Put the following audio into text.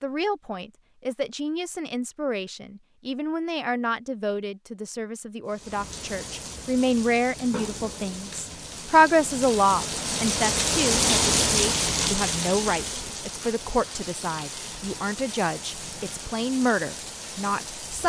The real point is that genius and inspiration, even when they are not devoted to the service of the Orthodox Church, remain rare and beautiful things. Progress is a law, and theft too, such as creation. You have no right. It's for the court to decide. You aren't a judge. It's plain murder, not